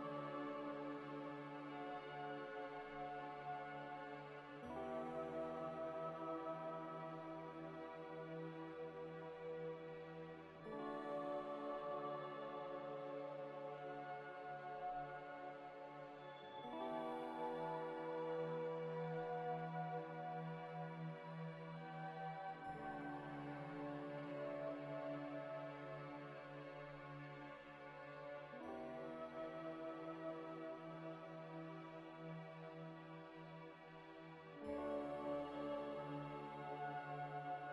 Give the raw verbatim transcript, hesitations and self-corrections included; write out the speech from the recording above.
(no speech)